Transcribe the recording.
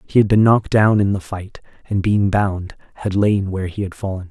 He had been knocked down in the fight, and being bound, had lain where he had fallen.